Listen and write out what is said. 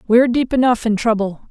We're deep enough in trouble.